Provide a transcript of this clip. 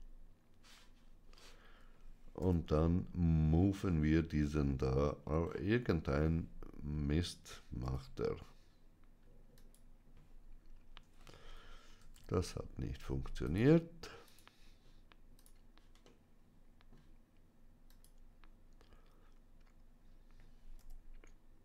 Und dann moven wir diesen da auf irgendein Mist macht er. Das hat nicht funktioniert.